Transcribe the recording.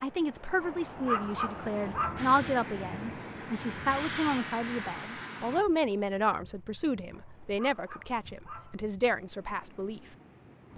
"I think it's perfectly sweet of you," she declared, "and I'll get up again." And she sat with him on the side of the bed. Although many men-at-arms had pursued him, they never could catch him, and his daring surpassed belief.